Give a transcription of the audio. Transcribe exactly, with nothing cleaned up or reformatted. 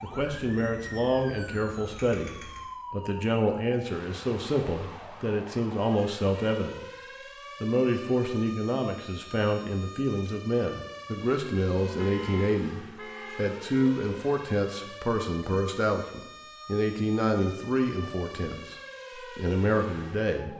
The question merits long and careful study, but the general answer is so simple that it seems almost self-evident. The motive force in economics is found in the feelings of men. The grist mills in eighteen eighty had two and four-tenths person per establishment. In eighteen ninety, three and four-tenths. In America today,